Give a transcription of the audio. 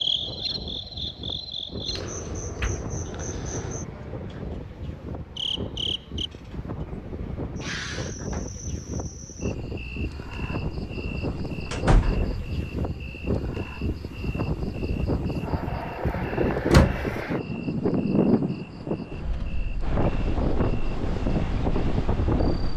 (no speech)